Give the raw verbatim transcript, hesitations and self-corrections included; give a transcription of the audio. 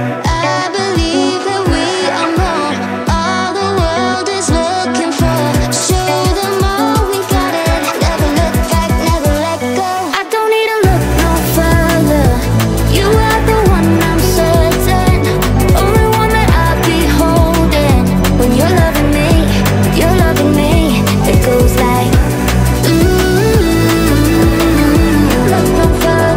(no speech)